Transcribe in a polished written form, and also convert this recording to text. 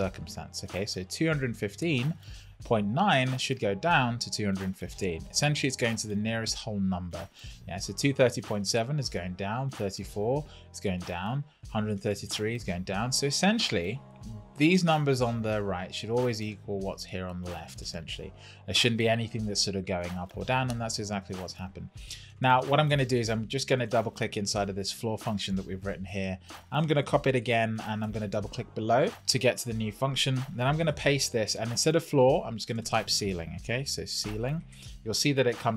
circumstance. Okay, so 215.9 should go down to 215. Essentially, it's going to the nearest whole number. Yeah, so 230.7 is going down, 34 is going down, 133 is going down. So essentially, these numbers on the right should always equal what's here on the left, essentially. There shouldn't be anything that's sort of going up or down, and that's exactly what's happened. Now, what I'm going to do is I'm just going to double click inside of this floor function that we've written here. I'm going to copy it again, and I'm going to double click below to get to the new function. Then I'm going to paste this, and instead of floor, I'm just going to type ceiling. Okay, so ceiling. You'll see that it comes